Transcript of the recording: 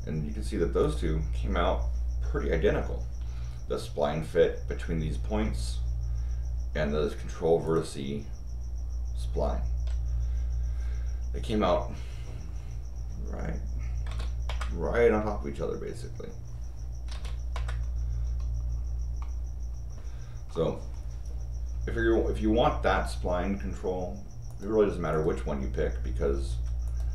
And you can see that those two came out pretty identical. The spline fit between these points and the control vertice spline. They came out right on top of each other, basically. So if you want that spline control, it really doesn't matter which one you pick, because